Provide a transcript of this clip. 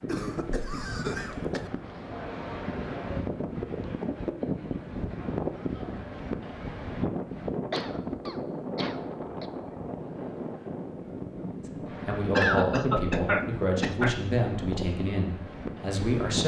And we all have other people who are wishing them to be taken in, as we ourselves